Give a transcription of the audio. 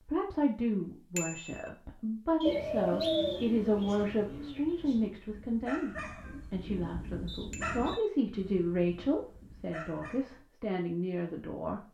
Perhaps I do worship, but if so, it is a worship strangely mixed with contempt. And she laughed a little. "What is he to do, Rachel?" said Dorcas, standing near the door.